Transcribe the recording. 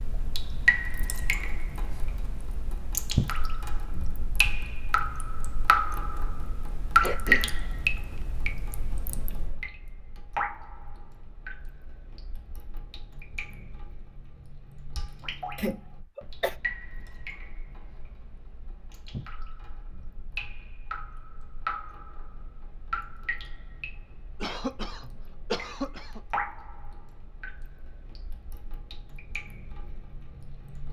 (no speech)